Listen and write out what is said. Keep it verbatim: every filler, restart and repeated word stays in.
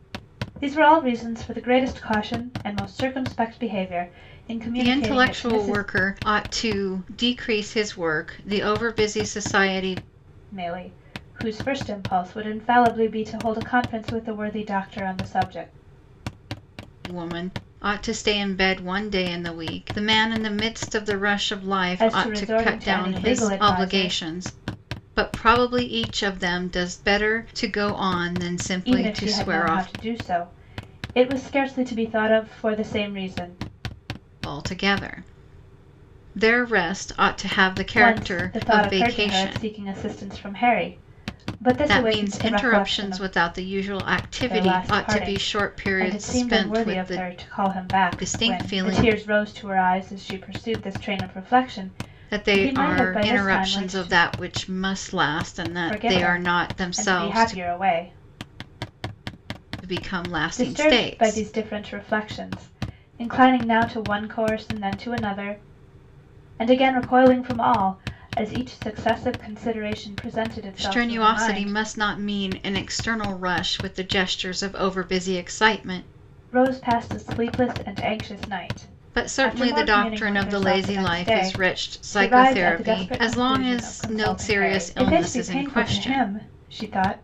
These were all reasons for the greatest caution and most circumspect behavior in communicating. The intellectual worker ought to decrease his work. The overbusy society, Maylie, whose first impulse would infallibly be to hold a conference with the worthy doctor on the subject. Woman ought to stay in bed one day in the week. The man in the midst of the rush of life As ought to, to cut down his obligations. But probably each of them does better to go on than simply Even if to swear off. How to do so. It was scarcely to be thought of for the same reason. Altogether. Their rest ought to have the character Once, the of vacation. Of seeking assistance from Harry. But this that means interruptions without the usual activity ought parting, to be short periods spent with of the her to call him back distinct feeling. The tears rose to her eyes as she pursued this train of reflection. That they are interruptions of that which must last, and that they are not themselves and to be happier away. To become lasting Disturbed states. By these different reflections, inclining now to one course and then to another, and again recoiling from all, as each successive consideration presented itself. Strenuosity must not mean an external rush with the gestures of overbusy excitement. Rose passed a sleepless and anxious night. But certainly the doctrine of the lazy life day, is rich psychotherapy, as long as no serious illness is in question. Him, she thought,